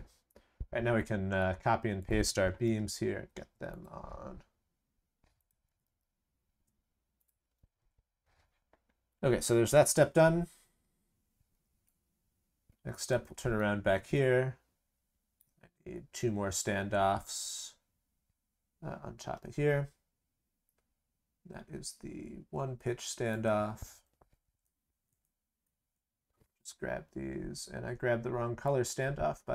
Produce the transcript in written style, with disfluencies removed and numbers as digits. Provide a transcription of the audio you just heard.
Right, now we can copy and paste our beams here, get them on. Okay, so there's that step done. Next step, we'll turn around back here. I need 2 more standoffs on top of here. That is the 1 pitch standoff. Just grab these, and I grabbed the wrong color standoff by